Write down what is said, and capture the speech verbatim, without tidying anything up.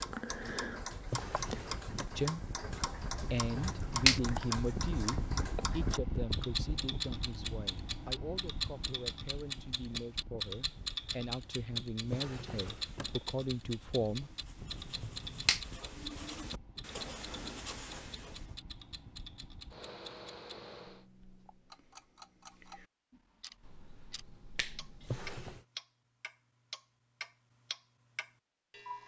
And, bidding him adieu, each of them proceeded on his way. I ordered proper apparel to be made for her, and after having married her, according to form,